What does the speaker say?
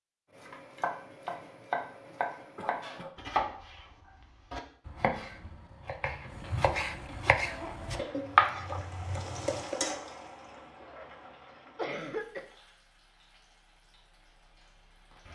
(no speech)